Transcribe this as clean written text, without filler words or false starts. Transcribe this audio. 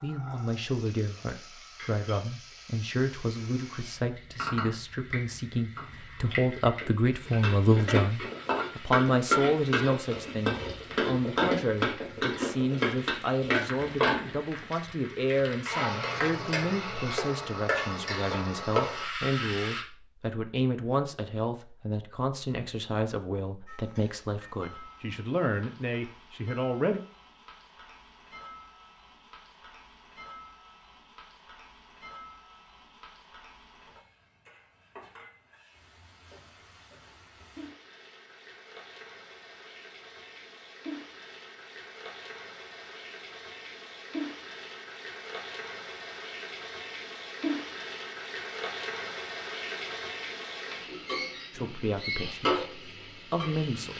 Leaning on my shoulder, dear heart," cried Robin, and sure 'twas a ludicrous sight to see this stripling seeking to hold up the great form of Little John. "Upon my soul, it is no such thing. On the contrary, it seems as if I had absorbed a double quantity of air and sun. There had been many precise directions regarding his health, and rules that would aim at once at health and that constant exercise of will that makes life good. She should learn, nay, she had already preoccupations of many sorts.